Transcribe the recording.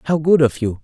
How good of you.